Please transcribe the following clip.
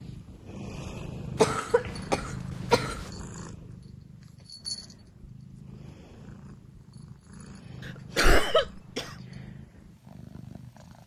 (no speech)